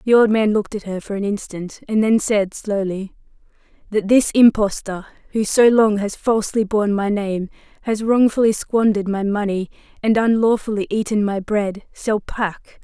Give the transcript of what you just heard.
The old man looked at her for an instant, and then said slowly, "That this impostor, who so long has falsely borne my name, has wrongfully squandered my money, and unlawfully eaten my bread, shall pack,